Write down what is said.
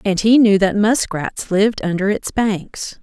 and he knew that muskrats lived under its banks.